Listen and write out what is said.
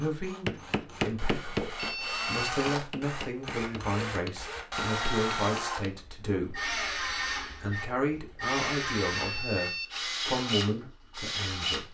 Every individual must have left nothing for the divine grace in her purified state to do, and carried our ideal of her from woman to angel.